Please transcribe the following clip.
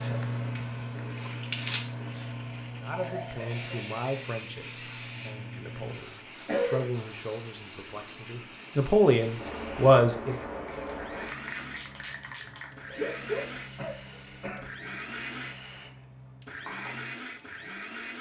Not a big fan to my friendship. Thank you, Napoleon. Shrugging his shoulders in perplexity. Napoleon was